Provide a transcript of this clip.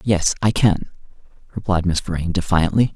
"Yes, I can," replied Miss Vrain defiantly.